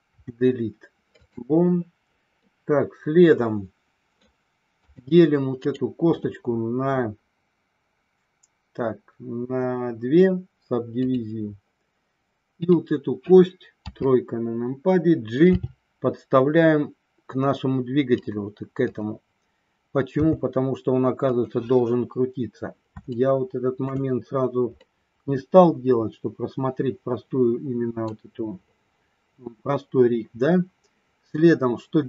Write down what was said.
Delete. Bone. Так, следом делим вот эту косточку на 2 сабдивизии. И вот эту кость, тройка на нампаде, G, подставляем к нашему двигателю, вот к этому. Почему? Потому что он, оказывается, должен крутиться. Я вот этот момент сразу не стал делать, чтобы просмотреть простую, именно вот эту простой риг, да. Следом, что